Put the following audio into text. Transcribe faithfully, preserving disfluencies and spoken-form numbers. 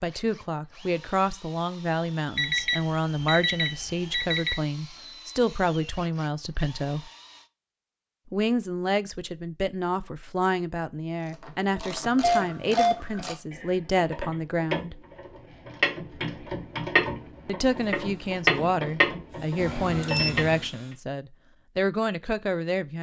By two o'clock we had crossed the Long Valley Mountains and were on the margin of a sage-covered plain, still probably twenty miles to Pinto. Wings and legs which had been bitten off were flying about in the air, and after some time eight of the princesses lay dead upon the ground. They took in a few cans of water. I here pointed in their direction and said, "They were going to cook over there behind